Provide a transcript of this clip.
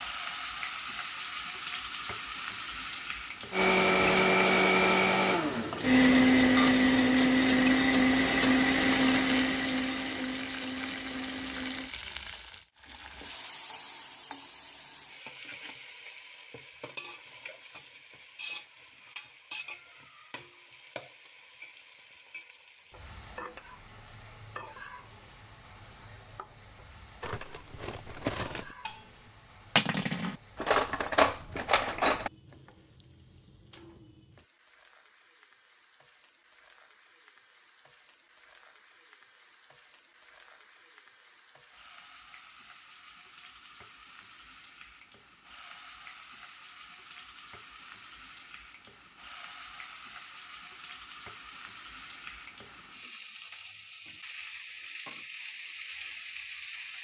(no speech)